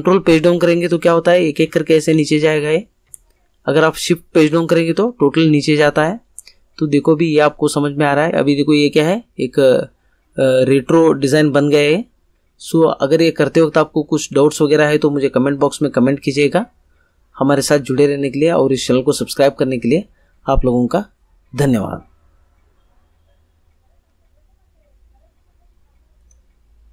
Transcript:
Control page down करेंगे तो क्या होता है, एक एक करके ऐसे नीचे जाएगा ये। अगर आप शिफ्ट पेज डाउन करेंगे तो टोटल नीचे जाता है। तो देखो भी ये आपको समझ में आ रहा है। अभी देखो ये क्या है, एक रेट्रो डिज़ाइन बन गया है। सो अगर ये करते वक्त आपको कुछ डाउट्स वगैरह है तो मुझे कमेंट बॉक्स में कमेंट कीजिएगा। हमारे साथ जुड़े रहने के लिए और इस चैनल को सब्सक्राइब करने के लिए आप लोगों का धन्यवाद।